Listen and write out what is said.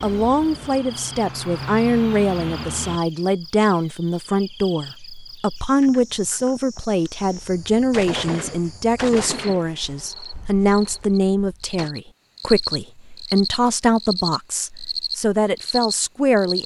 A long flight of steps with iron railing at the side led down from the front door, upon which a silver plate had for generations in decorous flourishes announced the name of Terry, quickly, and tossed out the box, so that it fell squarely